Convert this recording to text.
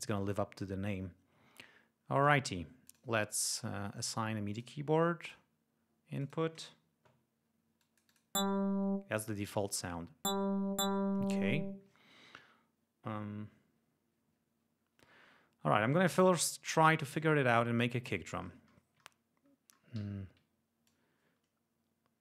it's going to live up to the name. Alrighty, let's assign a MIDI keyboard input. That's the default sound. Okay. Alright, I'm going to first try to figure it out and make a kick drum.